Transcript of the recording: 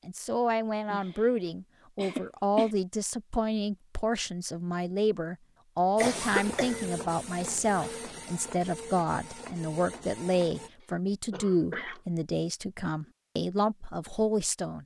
And so I went on brooding over all the disappointing portions of my labor, all the time thinking about myself instead of God and the work that lay for me to do in the days to come. A lump of holy stone